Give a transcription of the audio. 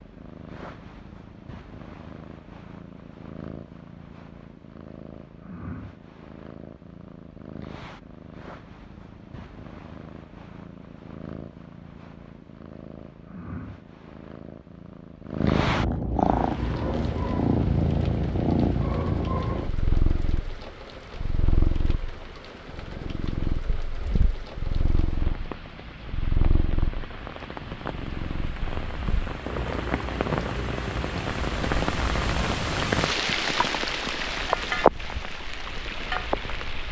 (no speech)